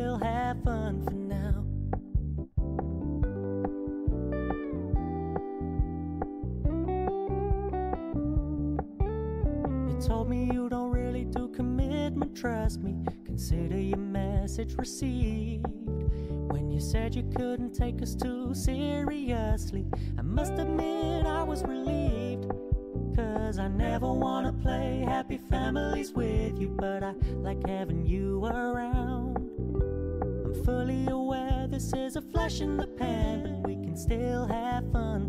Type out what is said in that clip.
We'll have fun for now. You told me you don't really do commitment, trust me. Consider your message received. When you said you couldn't take us too seriously, I must admit I was relieved. 'Cause I never wanna play happy families with you, but I like having you around. I'm fully aware this is a flash in the pan, but we can still have fun